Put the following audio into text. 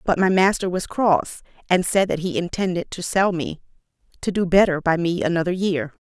But my master was cross and said that he intended to sell me, to do better by me another year.